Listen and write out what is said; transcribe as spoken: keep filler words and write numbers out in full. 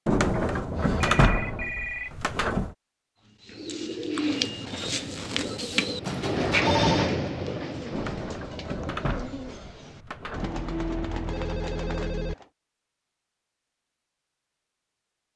(no speech)